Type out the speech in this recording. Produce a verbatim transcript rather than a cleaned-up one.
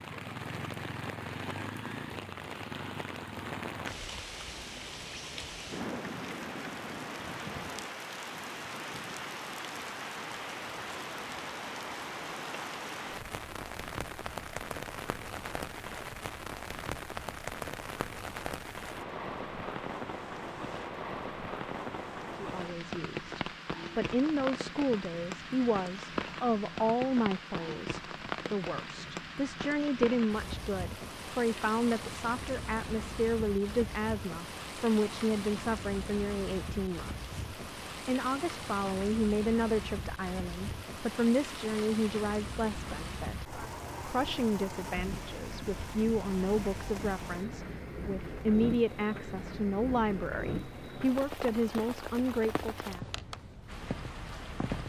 Used. But in those school days, he was, of all my foes, the worst. This journey did him much good, for he found that the softer atmosphere relieved his asthma, from which he had been suffering for nearly eighteen months. In August following, he made another trip to Ireland, but from this journey he derived less benefits. Crushing disadvantages, with few or no books of reference, with immediate access to no library, he worked at his most ungrateful task.